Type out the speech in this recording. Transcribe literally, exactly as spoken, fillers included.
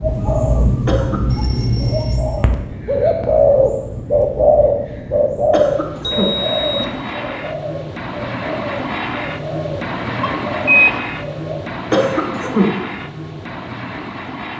(no speech)